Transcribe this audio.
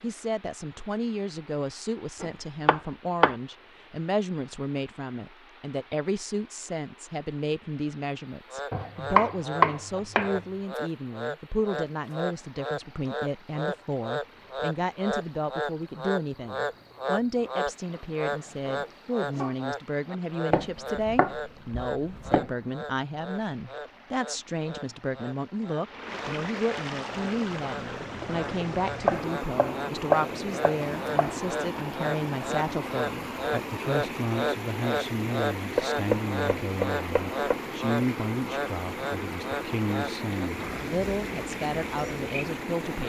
He said that some 20 years ago a suit was sent to him from Orange and measurements were made from it, and that every suit since had been made from these measurements. The bolt was running so smoothly and evenly, the poodle did not notice the difference between it and the floor, and got into the belt before we could do anything. One day Epstein appeared and said, "Good morning, Mr. Bergman. Have you any chips today?" "No," said Bergman, "I have none." "That's strange, Mr. Bergman. Won't you look?" No, he wouldn't look. He knew he had none. When I came back to the depot, Mr. Roberts was there and insisted on carrying my satchel for me. At the first glance of the handsome lady standing there below, she knew by witchcraft that it was the king's son. Little had scattered out on the edge of filter paper